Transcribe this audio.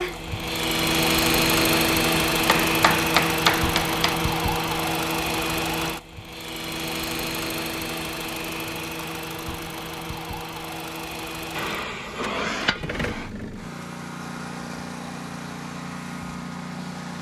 (no speech)